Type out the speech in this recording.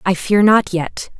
I fear not yet.